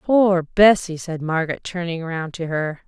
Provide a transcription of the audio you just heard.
"Poor Bessie," said Margaret, turning round to her.